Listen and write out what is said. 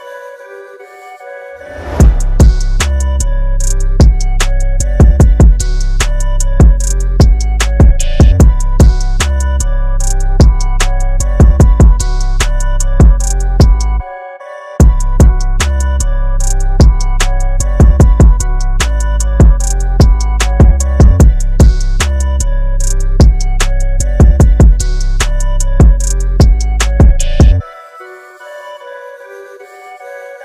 (no speech)